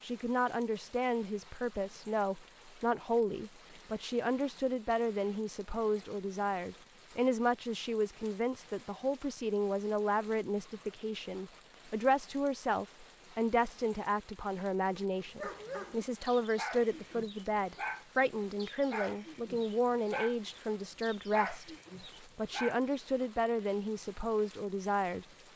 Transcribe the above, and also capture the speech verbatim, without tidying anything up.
She could not understand his purpose, no, not wholly, but she understood it better than he supposed or desired, inasmuch as she was convinced that the whole proceeding was an elaborate mystification, addressed to herself, and destined to act upon her imagination. Missus Tulliver stood at the foot of the bed, frightened and trembling, looking worn and aged from disturbed rest. But she understood it better than he supposed or desired,